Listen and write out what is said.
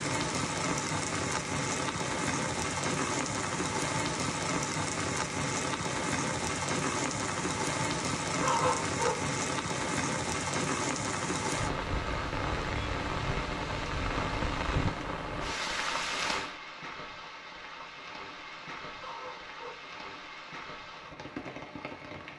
(no speech)